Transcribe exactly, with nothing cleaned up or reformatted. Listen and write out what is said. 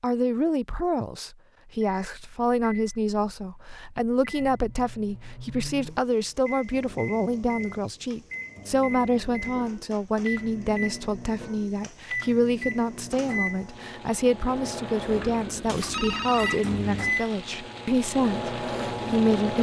Are they really pearls? He asked, falling on his knees also, and looking up at Tephany, he perceived others still more beautiful rolling down the girl's cheek. So matters went on, till one evening Dennis told Tephany that he really could not stay a moment, as he had promised to go to a dance that was to be held in the next village. He sat. He made an